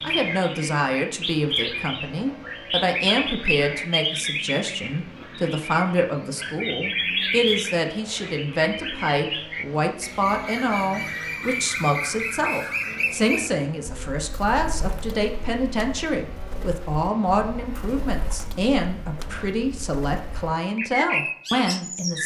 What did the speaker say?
I have no desire to be of their company, but I am prepared to make a suggestion to the founder of the school. It is that he should invent a pipe, white spot and all, which smokes itself. Sing Sing is a first-class, up-to-date penitentiary with all modern improvements and a pretty select clientele. When, in the